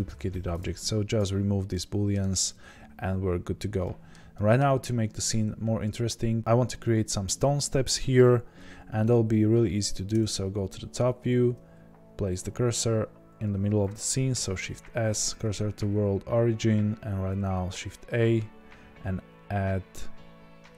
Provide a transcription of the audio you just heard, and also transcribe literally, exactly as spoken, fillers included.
duplicated objects. So just remove these booleans and we're good to go. Right now, to make the scene more interesting, I want to create some stone steps here, and that'll be really easy to do. So go to the top view, place the cursor in the middle of the scene, so Shift S, cursor to world origin, and right now Shift A, and add